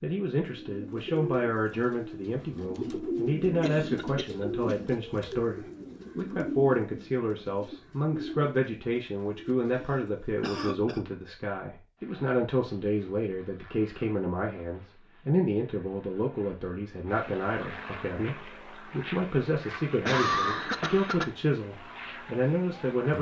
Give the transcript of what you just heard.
That he was interested was shown by our adjournment to the empty room, and he did not ask a question until I had finished my story. We crept forward and concealed ourselves among the scrub vegetation which grew in that part of the pit which was open to the sky. It was not until some days later that the case came into my hands, and in the interval the local authorities had not been idle. A cabinet, which might possess a secret hiding place, I built with a chisel, and I noticed that whenever